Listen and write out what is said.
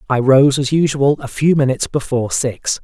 I rose as usual a few minutes before 6.